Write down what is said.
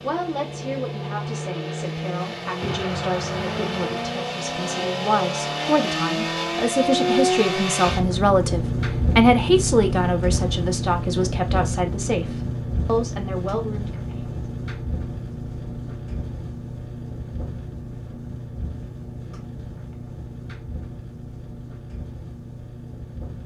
Well, let's hear what you have to say, said Carol, after James Darcy had given what Tertius considered was, for the time, a sufficient history of himself and his relative, and had hastily gone over such of the stock as was kept outside the safe, and their well-groomed companions.